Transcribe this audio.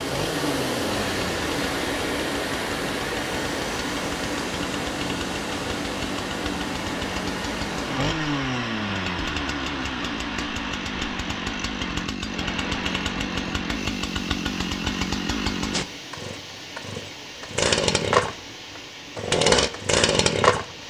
(no speech)